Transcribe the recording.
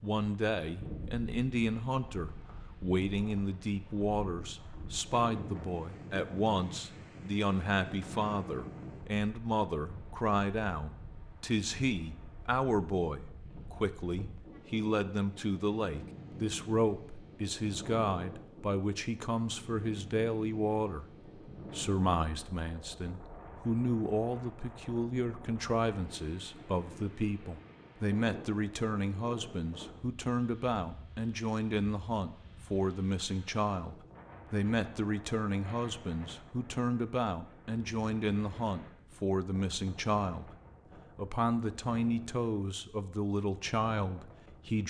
One day, an Indian hunter, wading in the deep waters, spied the boy. At once, the unhappy father and mother cried out, "'Tis he, our boy!" Quickly, he led them to the lake. This rope is his guide by which he comes for his daily water, surmised Manston, who knew all the peculiar contrivances of the people. They met the returning husbands, who turned about and joined in the hunt for the missing child. They met the returning husbands, who turned about and joined in the hunt for the missing child. Upon the tiny toes of the little child, he